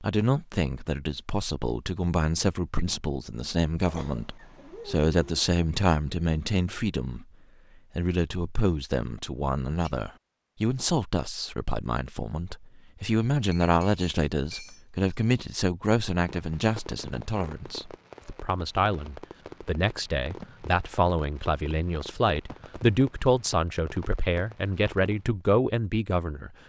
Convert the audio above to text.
I do not think that it is possible to combine several principles in the same government, so as at the same time to maintain freedom, and really to oppose them to one another. You insult us, replied my informant, if you imagine that our legislators could have committed so gross an act of injustice and intolerance. The promised island. The next day, that following Clavileño's flight, the Duke told Sancho to prepare and get ready to go and be governor,